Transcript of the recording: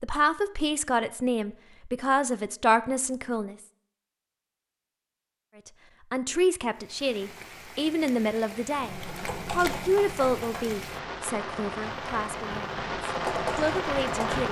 The path of peace got its name because of its darkness and coolness. And trees kept it shady, even in the middle of the day. "How beautiful it will be," said Clover, clasping her hands. Clover believed in Katy.